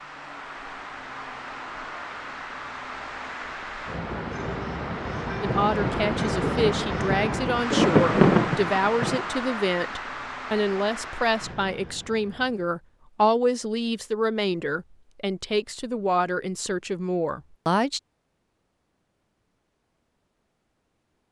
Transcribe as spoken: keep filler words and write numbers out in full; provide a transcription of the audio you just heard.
When Otter catches a fish, he drags it on shore, devours it to the vent, and unless pressed by extreme hunger, always leaves the remainder and takes to the water in search of more. Lodge